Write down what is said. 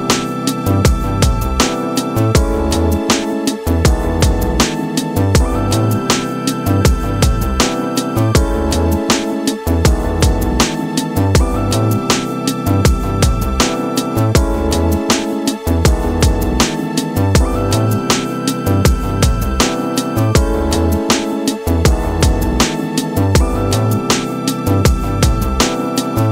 (no speech)